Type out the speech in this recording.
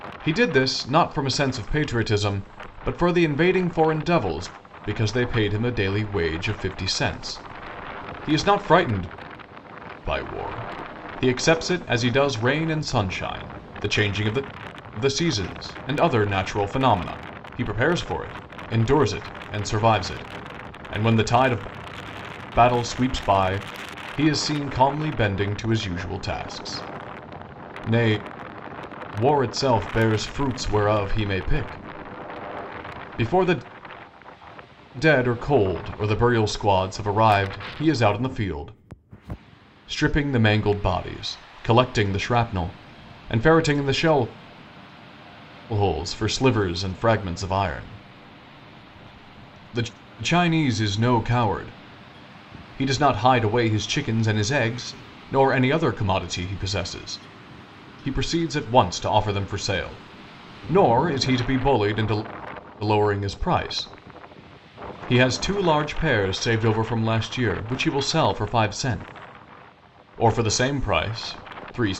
He did this not from a sense of patriotism, but for the invading foreign devils, because they paid him a daily wage of 50 cents. He is not frightened by war. He accepts it as he does rain and sunshine, the changing of the seasons, and other natural phenomena. He prepares for it, endures it, and survives it. And when the tide of battle sweeps by, he is seen calmly bending to his usual tasks. Nay, war itself bears fruits whereof he may pick. Before the dead or cold or the burial squads have arrived, he is out in the field, stripping the mangled bodies, collecting the shrapnel, and ferreting in the shell holes for slivers and fragments of iron. The Chinese is no coward. He does not hide away his chickens and his eggs, nor any other commodity he possesses. He proceeds at once to offer them for sale. Nor is he to be bullied into lowering his price. He has 2 large pairs saved over from last year, which he will sell for 5 cents, or for the same price, 3